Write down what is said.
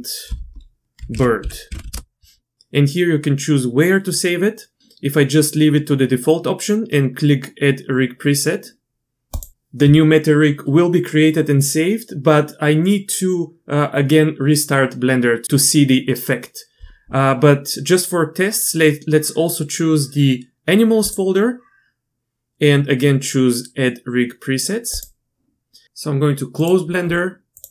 bird. And here you can choose where to save it. If I just leave it to the default option and click Add Rig Preset, the new meta rig will be created and saved, but I need to again restart Blender to see the effect. But just for tests, let's also choose the Animals folder and again choose Add Rig Presets. So I'm going to close Blender,